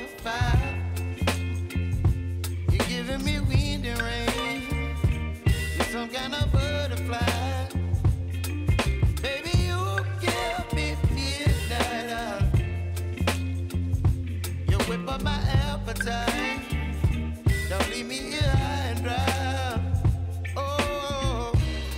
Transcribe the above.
You're giving me wind and rain, with some kind of butterfly. Baby, you give me midnight. You whip up my appetite. Don't leave me here high and dry.